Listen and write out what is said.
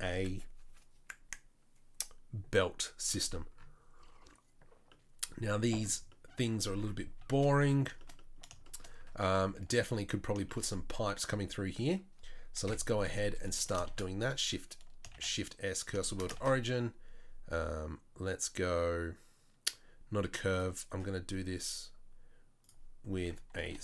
a belt system. Now these things are a little bit boring. Definitely could probably put some pipes coming through here. So let's go ahead and start doing that. Shift S, cursor wheel to origin. Let's go, not a curve. I'm going to do this with a